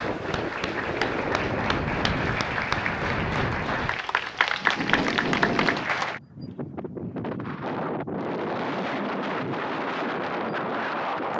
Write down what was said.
(no speech)